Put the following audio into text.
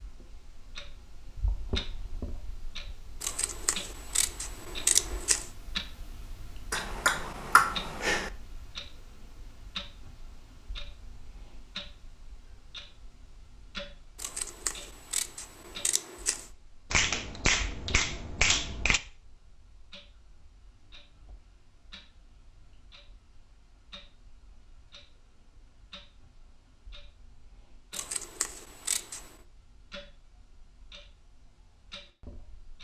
(no speech)